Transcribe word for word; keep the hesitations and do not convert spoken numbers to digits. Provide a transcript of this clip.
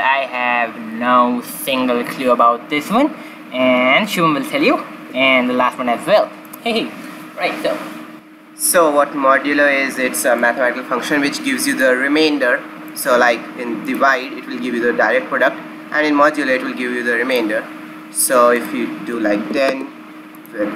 I have no single clue about this one, and Shubham will tell you, and the last one as well. Hey, right, so so what modulo is, it's a mathematical function which gives you the remainder. So like in divide it will give you the direct product, and in modulo it will give you the remainder. So if you do like ten